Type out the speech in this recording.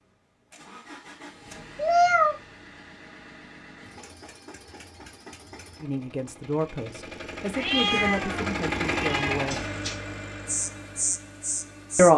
Leaning against the doorpost, as if he had given up his intention of going away. You're